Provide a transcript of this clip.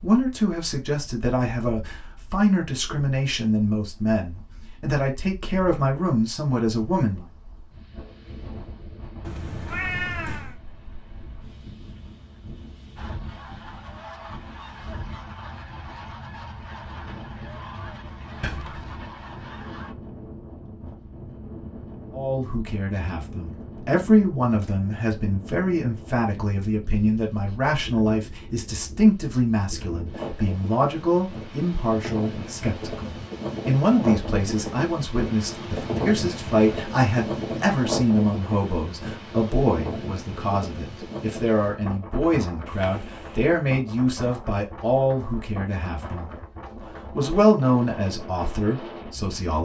One or two have suggested that I have a finer discrimination than most men, and that I take care of my room somewhat as a woman might. All who care to have them. Every one of them has been very emphatically of the opinion that my rational life is distinctively masculine, being logical, impartial, skeptical. In one of these places I once witnessed the fiercest fight I had ever seen among hobos. A boy was the cause of it. If there are any boys in the crowd, they are made use of by all who care to have them. Was well known as author, sociologist,